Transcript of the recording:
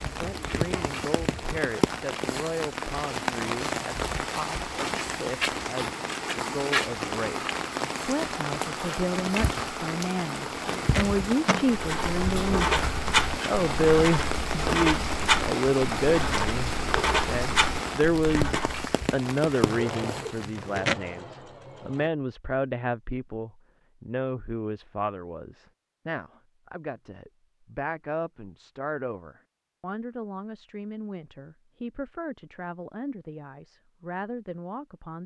Plant green and gold carrots that the royal palm trees at the top of the cliff as the goal of rape. Sweat houses were built in much by man, and were used cheaper during the winter. Oh, Billy, you a little good to me. And there was another reason for these last names. A man was proud to have people know who his father was. Now, I've got to back up and start over. Wandered along a stream in winter, he preferred to travel under the ice rather than walk upon